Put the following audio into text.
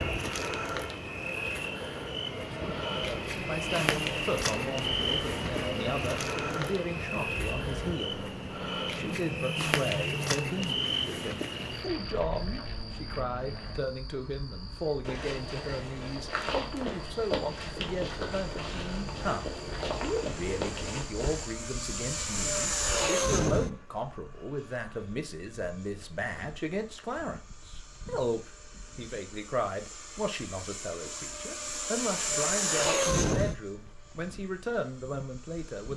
这种东西你要的 really sharp 要很轻盈 She did but sway her Good John, she cried, turning to him and falling again to her knees. Oh, do you so want to forget the King? Huh? You really think your grievance against me is alone comparable with that of Mrs. and Miss Badge against Clarence? Oh, he vaguely cried. Was she not a fellow creature? And rushed blind out from his bedroom, whence he returned a moment later with